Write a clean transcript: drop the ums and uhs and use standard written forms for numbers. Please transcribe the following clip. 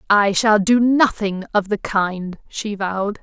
I shall do nothing of the kind, she vowed.